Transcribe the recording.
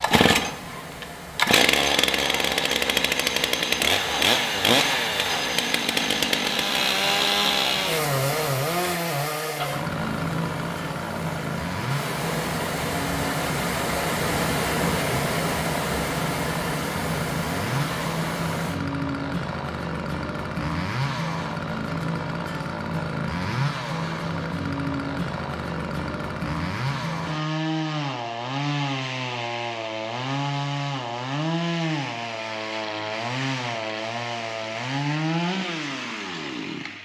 (no speech)